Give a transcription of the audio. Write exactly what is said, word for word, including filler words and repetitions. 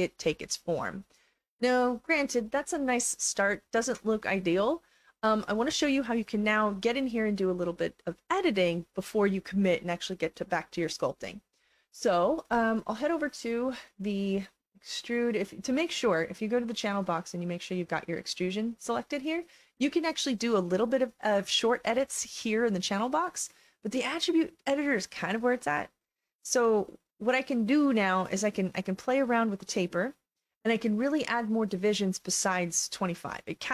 it take its form. Now, granted, that's a nice start. Doesn't look ideal. Um, I want to show you how you can now get in here and do a little bit of editing before you commit and actually get to back to your sculpting. So um, I'll head over to the extrude. If to make sure, if you go to the channel box and you make sure you've got your extrusion selected here, you can actually do a little bit of, of short edits here in the channel box, but the attribute editor is kind of where it's at. So what I can do now is I can I can play around with the taper, and I can really add more divisions besides twenty-five. It